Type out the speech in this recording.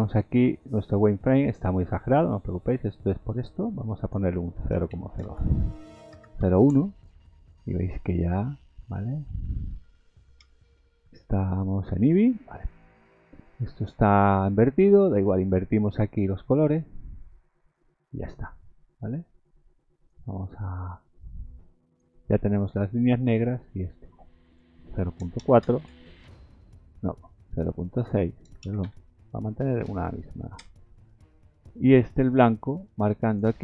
Vamos aquí, nuestro Wayframe está muy exagerado, no os preocupéis, esto es por esto. Vamos a ponerle un 0,01 y veis que ya, ¿vale? Estamos en Eevee, vale. Esto está invertido, da igual, invertimos aquí los colores y ya está, ¿vale? Ya tenemos las líneas negras y esto 0.4, no, 0.6, perdón. Va a mantener una misma. Y el blanco marcando aquí